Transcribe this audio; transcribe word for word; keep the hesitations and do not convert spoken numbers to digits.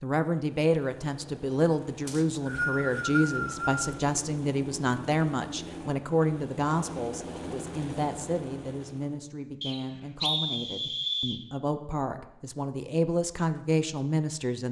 The Reverend Debater attempts to belittle the Jerusalem career of Jesus by suggesting that he was not there much, when according to the Gospels, it was in that city that his ministry began and culminated. Of Oak Park is one of the ablest congregational ministers in